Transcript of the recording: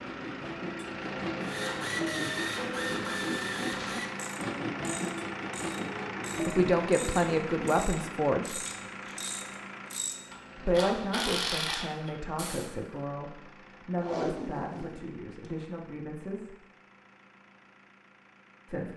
If we don't get plenty of good weapons forged. But I like not to explain Chan may talk of, said Goro. Nonetheless, that for 2 years. Additional grievances? Since